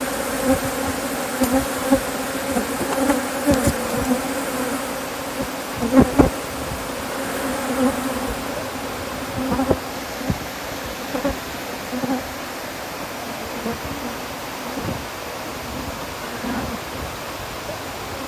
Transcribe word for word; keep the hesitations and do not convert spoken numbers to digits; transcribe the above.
(no speech)